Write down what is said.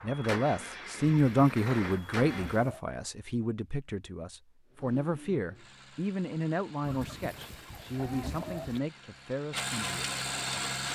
Nevertheless, Signor Don Quixote would greatly gratify us if he would depict her to us, for never fear, even in an outline or sketch, she will be something to make the fairest country.